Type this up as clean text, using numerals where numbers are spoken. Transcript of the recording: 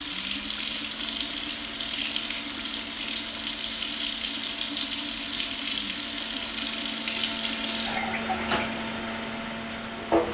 (no speech)